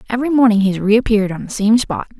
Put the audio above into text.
Every morning he's reappeared on the same spot.